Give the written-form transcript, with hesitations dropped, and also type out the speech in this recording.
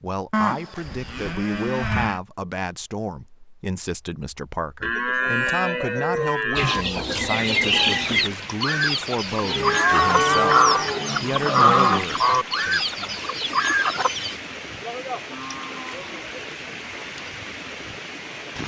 "Well, I predict that we will have a bad storm," insisted Mr. Parker, and Tom could not help wishing that the scientist would keep his gloomy forebodings to himself. He uttered no word.